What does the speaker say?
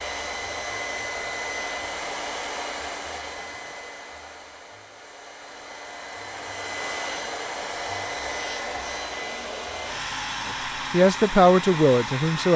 He has the power to will it to whomsoever